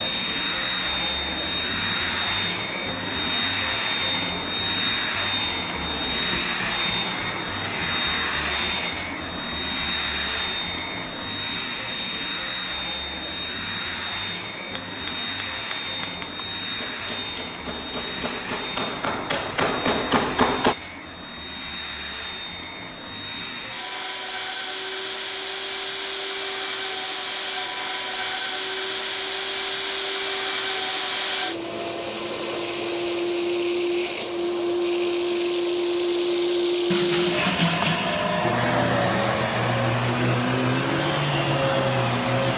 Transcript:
(no speech)